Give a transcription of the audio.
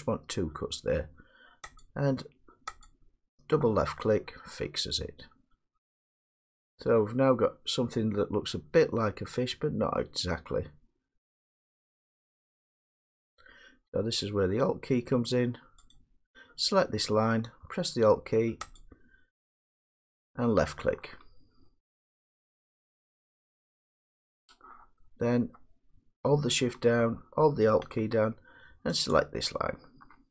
want 2 cuts there, and double left click fixes it. So we've now got something that looks a bit like a fish, but not exactly. So this is where the Alt key comes in. Select this line, press the Alt key and left click. Then hold the Shift down, hold the Alt key down and select this line.